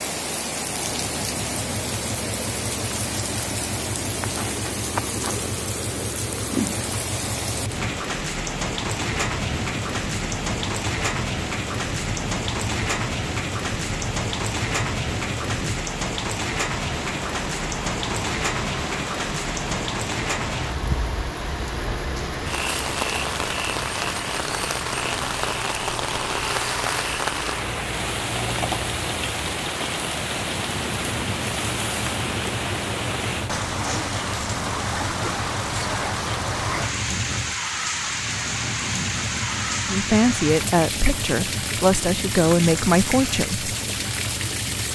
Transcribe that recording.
Fancy it a picture, lest I should go and make my fortune.